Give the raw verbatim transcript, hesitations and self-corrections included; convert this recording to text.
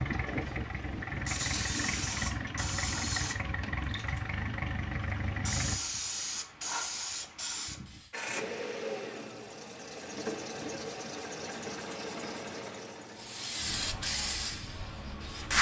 (no speech)